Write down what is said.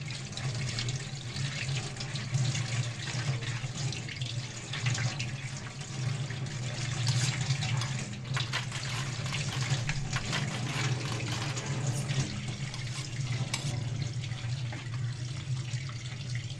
(no speech)